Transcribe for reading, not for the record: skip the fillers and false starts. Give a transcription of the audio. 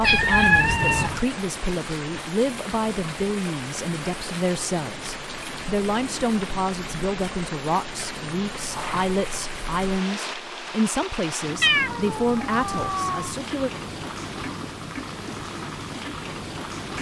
Tropic animals that secrete this pillory live by the billions in the depths of their cells. Their limestone deposits build up into rocks, reefs, islets, islands. In some places, they form atolls, a circular